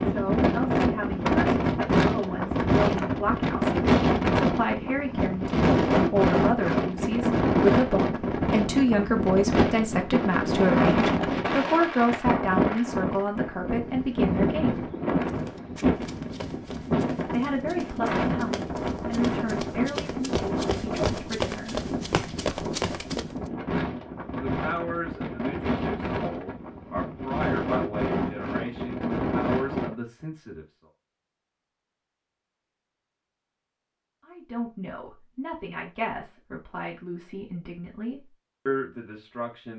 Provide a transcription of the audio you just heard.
So Elsie, having imagined that the little ones in building a blockhouse, supplied Harry Carrington, an older brother of Lucy's, with a book, and 2 younger boys with dissected maps to arrange. The 4 girls sat down in a circle on the carpet and began their game. They had a very pleasant time, and returned early from school to be dressed for dinner. The powers of the nutritive soul are prior by way of generation to the powers of the sensitive soul. I don't know. Nothing, I guess, replied Lucy indignantly. The destruction